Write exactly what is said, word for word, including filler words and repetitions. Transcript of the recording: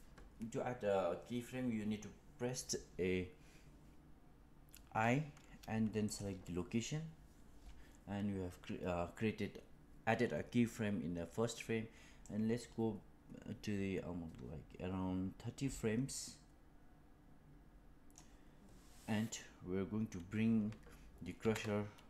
to add a keyframe, you need to press a I and then select the location, and you have cre uh, created added a keyframe in the first frame. And let's go to the um, like around thirty frames, and we're going to bring the crusher